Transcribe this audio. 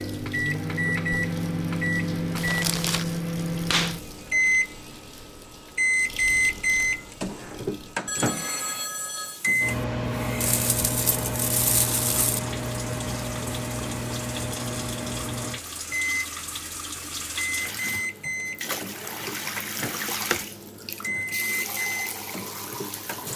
(no speech)